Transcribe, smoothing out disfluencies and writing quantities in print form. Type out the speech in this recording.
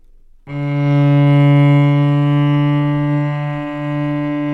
(no speech)